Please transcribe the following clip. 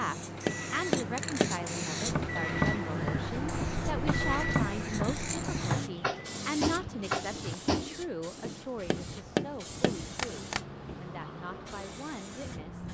and the reconciling of it with our general notions, that we shall find most difficulty, and not in accepting for true a story which is so fully true, and that not by one witness